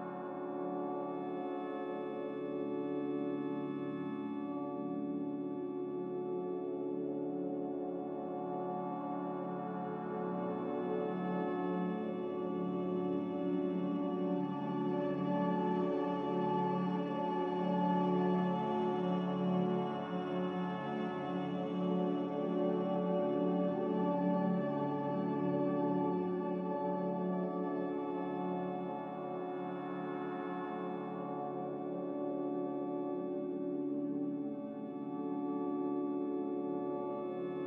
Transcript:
(no speech)